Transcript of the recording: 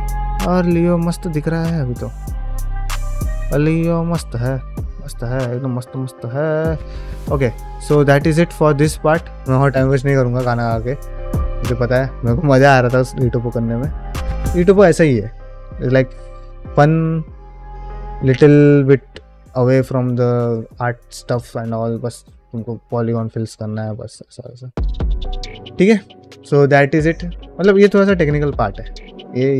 और लियो मस्त दिख रहा है अभी तो। लियो मस्त है एकदम मस्त है। Okay so that is it for this part. मैं और टाइम वेस्ट नहीं करूँगा गाना गा के, मुझे पता है मेरे को मज़ा आ रहा था उस यूट्यूब करने में। यूट्यूब ऐसा ही है, like fun little bit away from the art stuff and all. बस तुमको पॉलीगॉन फिल्स करना है बस, ऐसा ठीक है। So that is it. मतलब ये थोड़ा सा टेक्निकल पार्ट है, ये